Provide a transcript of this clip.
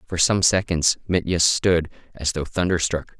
For some seconds, Mitya stood as though thunderstruck.